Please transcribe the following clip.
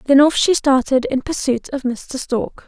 Then off she started in pursuit of Mr. Stork.